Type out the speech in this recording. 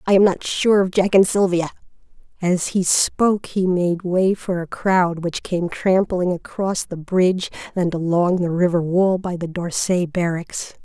I am not sure of Jack and Sylvia." As he spoke, he made way for a crowd which came trampling across the bridge and along the river wall by the d'Orsay barracks.